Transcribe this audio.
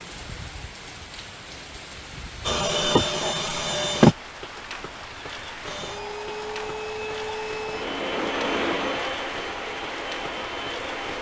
(no speech)